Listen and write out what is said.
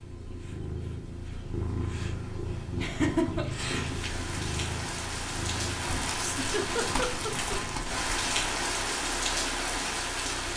(no speech)